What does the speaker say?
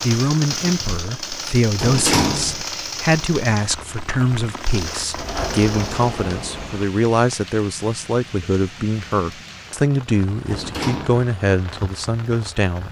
the Roman Emperor, Theodosius, had to ask for terms of peace. It gave them confidence, for they realized that there was less likelihood of being hurt. The thing to do is to keep going ahead until the sun goes down.